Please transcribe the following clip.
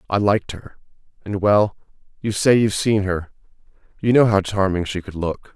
I liked her. And well, you say you've seen her. You know how charming she could look.